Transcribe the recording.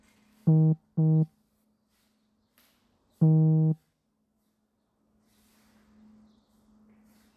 (no speech)